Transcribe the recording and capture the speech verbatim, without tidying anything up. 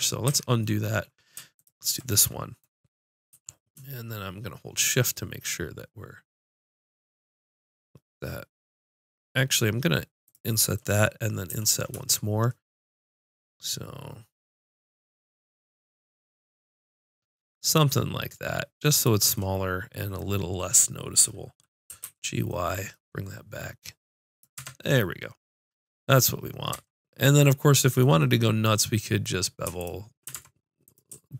So let's undo that. Let's do this one. And then I'm going to hold shift to make sure that we're that. Actually, I'm going to inset that and then inset once more. So something like that, just so it's smaller and a little less noticeable. G Y, bring that back. There we go. That's what we want. And then, of course, if we wanted to go nuts, we could just bevel